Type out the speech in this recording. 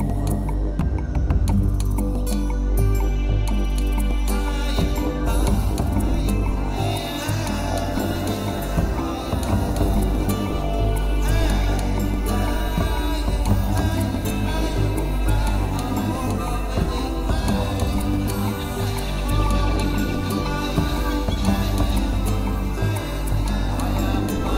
(no speech)